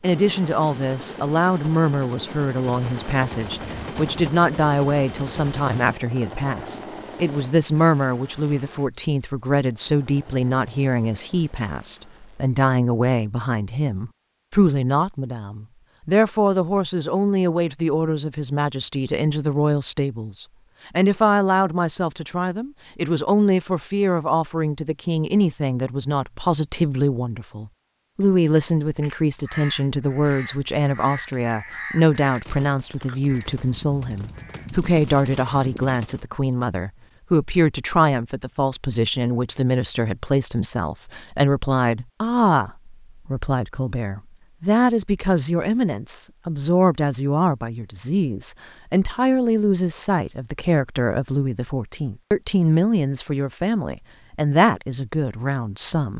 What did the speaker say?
In addition to all this, a loud murmur was heard along his passage, which did not die away till some time after he had passed. It was this murmur which Louis XIV regretted so deeply not hearing as he passed, and dying away behind him. "Truly not, madame. Therefore the horses only await the orders of his Majesty to enter the royal stables, and if I allowed myself to try them, it was only for fear of offering to the king anything that was not positively wonderful." Louis listened with increased attention to the words which Anne of Austria no doubt pronounced with a view to console him. Fouquet darted a haughty glance at the Queen Mother, who appeared to triumph at the false position in which the minister had placed himself, and replied, "Ah," replied Colbert, "that is because your Eminence, absorbed as you are by your disease, entirely loses sight of the character of Louis XIV. 13 millions for your family, and that is a good round sum.